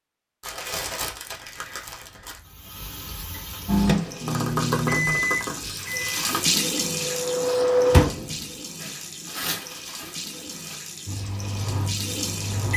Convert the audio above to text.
(no speech)